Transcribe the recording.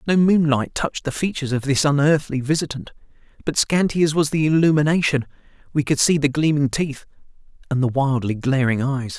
No moonlight touched the features of this unearthly visitant, but scanty as was the illumination, we could see the gleaming teeth and the wildly glaring eyes.